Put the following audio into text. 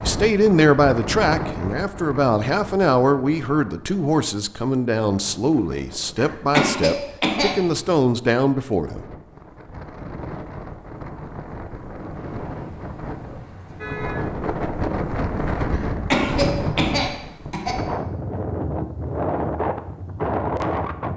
We stayed in there by the track, and after about half an hour we heard the 2 horses coming down slowly, step by step, kicking the stones down before them.